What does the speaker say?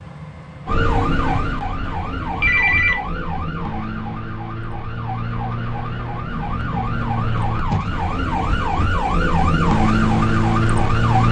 (no speech)